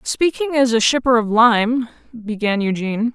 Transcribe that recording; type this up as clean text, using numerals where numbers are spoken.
Speaking as a shipper of lime, began Eugene,